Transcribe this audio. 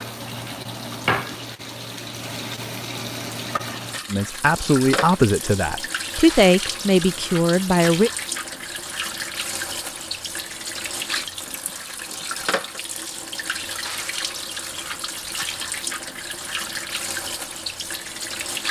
And it's absolutely opposite to that. Toothache may be cured by a